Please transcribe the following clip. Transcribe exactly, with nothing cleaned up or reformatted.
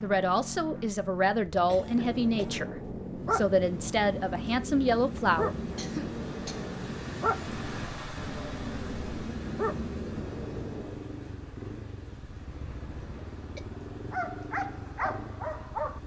The red also is of a rather dull and heavy nature, so that instead of a handsome yellow flower,